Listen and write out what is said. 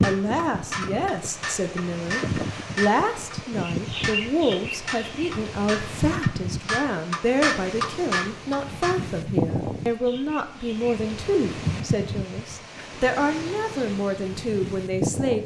"Alas, yes," said the miller. "Last night the wolves have eaten our fattest ram there by the kiln not far from here." "There will not be more than 2," said Jonas. "There are never more than 2 when they slay